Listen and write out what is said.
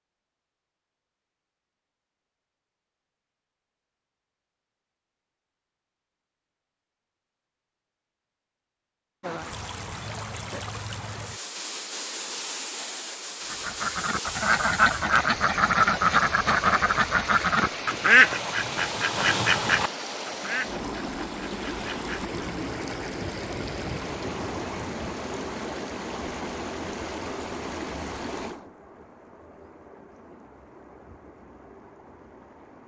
(no speech)